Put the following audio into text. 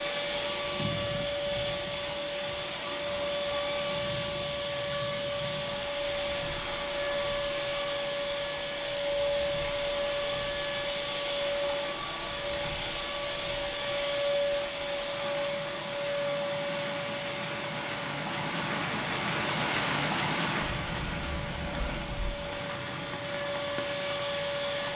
(no speech)